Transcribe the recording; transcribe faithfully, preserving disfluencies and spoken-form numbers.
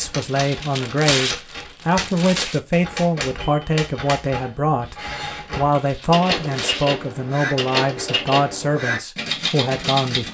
was laid on the grave, after which the faithful would partake of what they had brought, while they thought and spoke of the noble lives of God's servants who had gone before.